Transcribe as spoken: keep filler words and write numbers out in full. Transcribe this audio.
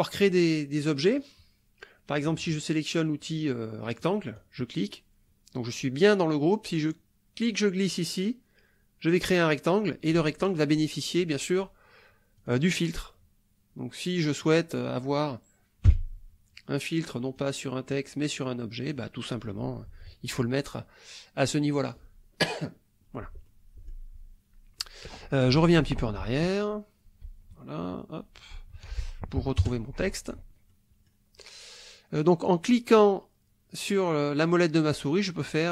créer des, des objets. Par exemple, si je sélectionne l'outil euh, rectangle, je clique, donc je suis bien dans le groupe. Si je clique, je glisse ici, je vais créer un rectangle, et le rectangle va bénéficier, bien sûr, euh, du filtre. Donc si je souhaite avoir un filtre, non pas sur un texte, mais sur un objet, bah, tout simplement, il faut le mettre à, à ce niveau-là. Voilà. Euh, je reviens un petit peu en arrière. Voilà, hop, pour retrouver mon texte. Euh, donc en cliquant sur la molette de ma souris, je peux faire